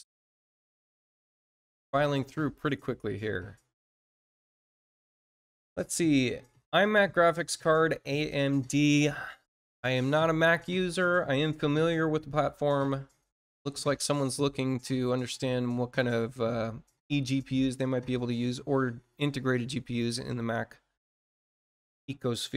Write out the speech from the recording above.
filing through pretty quickly here. Let's see. iMac graphics card, AMD. I am not a Mac user. I am familiar with the platform. Looks like someone's looking to understand what kind of eGPUs they might be able to use, or integrated GPUs in the Mac ecosphere.